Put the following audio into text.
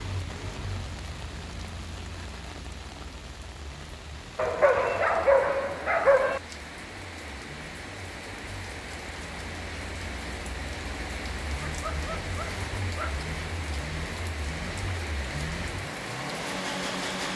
(no speech)